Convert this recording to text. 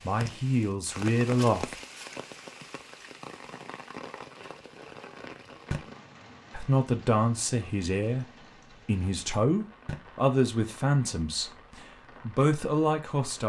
My heels reared aloft. Not the dancer his air in his toe, others with phantoms, both alike hostile.